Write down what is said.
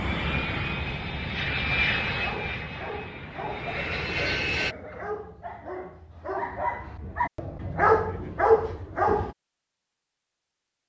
(no speech)